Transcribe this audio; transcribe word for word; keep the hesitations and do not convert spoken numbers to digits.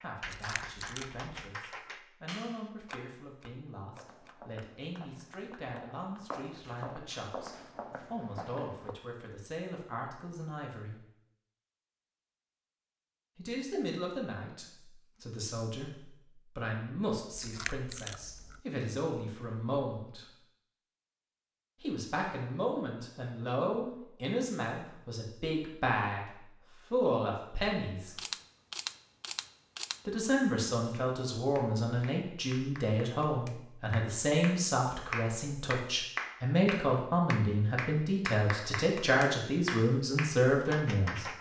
After that she grew adventurous, and no longer fearful of being lost, led Amy straight down a long street lined with shops, almost all of which were for the sale of articles in ivory. "It is the middle of the night," said the soldier, "but I must see the princess, if it is only for a moment." He was back in a moment, and lo, in his mouth was a big bag, full of pennies. The December sun felt as warm as on a late June day at home, and had the same soft caressing touch. A maid called Amandine had been detailed to take charge of these rooms and serve their meals,